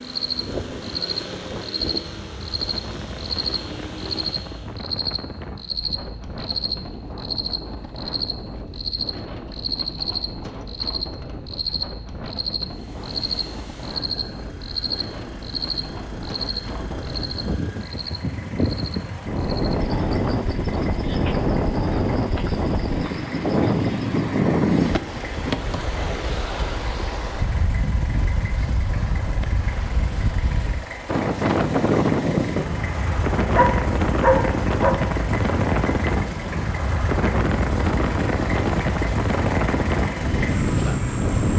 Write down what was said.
(no speech)